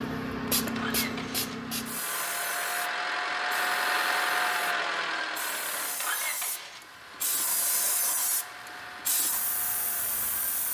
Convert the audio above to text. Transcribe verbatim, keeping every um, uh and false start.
(no speech)